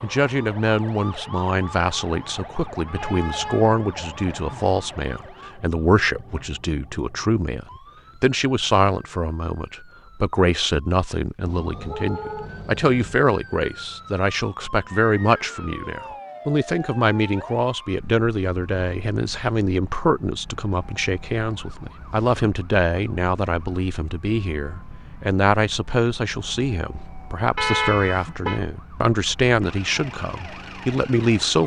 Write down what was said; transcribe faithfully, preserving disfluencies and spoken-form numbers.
Judging of men, one's mind vacillates so quickly between the scorn which is due to a false man and the worship which is due to a true man. Then she was silent for a moment, but Grace said nothing, and Lily continued. I tell you fairly, Grace, that I shall expect very much from you now. Only think of my meeting Crosby at dinner the other day, and his having the impertinence to come up and shake hands with me. I love him today, now that I believe him to be here, and that I suppose I shall see him, perhaps this very afternoon. Understand that he should come. He let me leave so